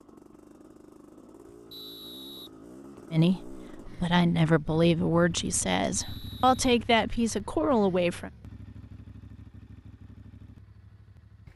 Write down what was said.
Minnie, but I never believe a word she says. I'll take that piece of coral away from